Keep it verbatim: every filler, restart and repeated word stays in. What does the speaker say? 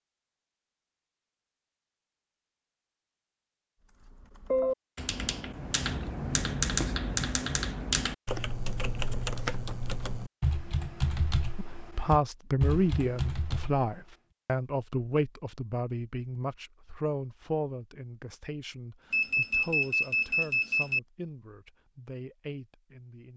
Past the meridian of life, and of the weight of the body being much thrown forward in gestation, the toes are turned somewhat inward; they aid in the